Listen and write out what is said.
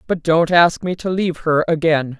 but don't ask me to leave her again.